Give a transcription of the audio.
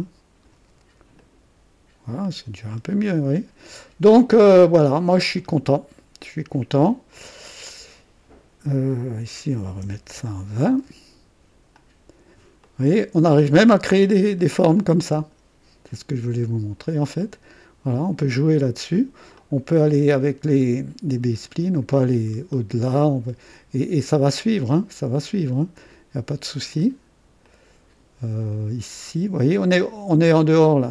Voilà, c'est déjà un peu mieux, oui. Donc, voilà, moi je suis content. Je suis content. Ici, on va remettre ça en 20. Vous voyez, on arrive même à créer des formes comme ça. C'est ce que je voulais vous montrer, en fait. Voilà, on peut jouer là-dessus. On peut aller avec les B-splines, on peut aller au-delà. Et ça va suivre, hein, ça va suivre. Hein. Il n'y a pas de souci. Ici, vous voyez, on est en dehors, là.